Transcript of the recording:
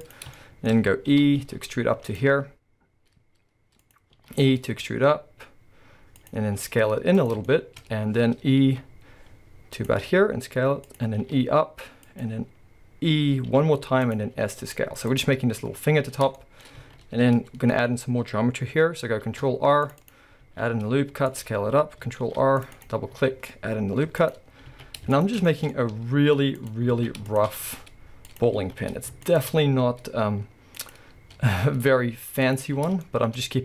and go E to extrude up to here, E to extrude up, and then scale it in a little bit, and then E to about here and scale it, and then E up, and then E one more time, and then S to scale. So we're just making this little thing at the top, and then I'm gonna add in some more geometry here. So go Control R, add in the loop cut, scale it up, Control R, double click, add in the loop cut. And I'm just making a really, really rough bowling pin. It's definitely not a very fancy one, but I'm just keeping